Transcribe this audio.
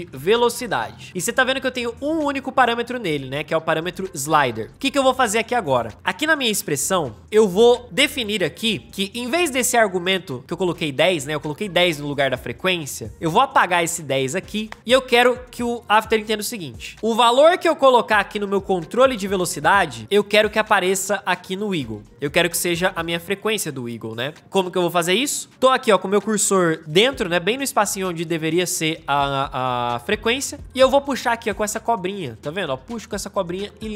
velocidade. E você tá vendo que eu tenho um único parâmetro nele, né? Que é o parâmetro slider. O que eu vou fazer aqui agora? Aqui na minha expressão, eu vou definir aqui que em vez desse argumento que eu coloquei 10, né? Eu coloquei 10 no lugar da frequência. Eu vou apagar esse 10 aqui e eu quero que o After entenda o seguinte. O valor que eu colocar aqui no meu controle de velocidade, eu quero que apareça aqui no Wiggle. Eu quero que seja a minha frequência do Wiggle, né? Como que eu vou fazer isso? Tô aqui, ó, com o meu cursor dentro, né? Bem no espacinho onde deveria ser a frequência. E eu vou puxar aqui, ó, com essa cobrinha. Tá vendo? Ó, puxo com essa cobrinha e